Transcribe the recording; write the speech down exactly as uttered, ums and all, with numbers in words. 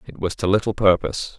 It was to little purpose.